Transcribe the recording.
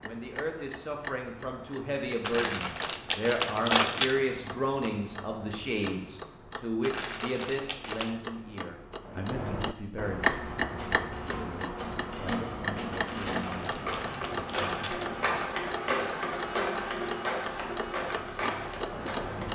When the earth is suffering from too heavy a burden, there are mysterious groanings of the shades, to which the abyss lends an ear. I meant to be buried with you in the earth, Julia, but I don't want your hearing this.